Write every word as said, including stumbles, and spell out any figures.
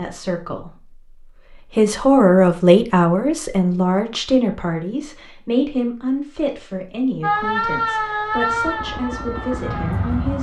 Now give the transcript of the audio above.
that circle. His horror of late hours and large dinner parties made him unfit for any acquaintance but such as would visit him on his